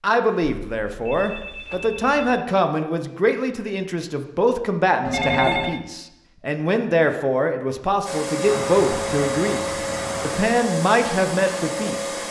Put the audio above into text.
I believed, therefore, that the time had come when it was greatly to the interest of both combatants to have peace, and when, therefore, it was possible to get both to agree, the plan might have met defeat,